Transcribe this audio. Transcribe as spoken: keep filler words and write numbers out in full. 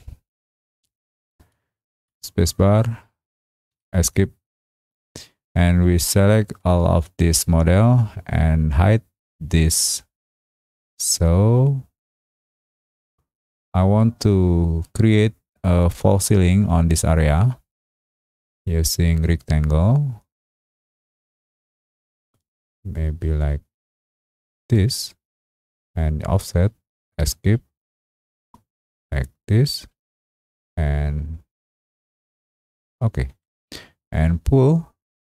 spacebar, escape, and we select all of this model and hide this. So I want to create a false ceiling on this area using rectangle, maybe like this, and offset, escape, like this, and okay, and pull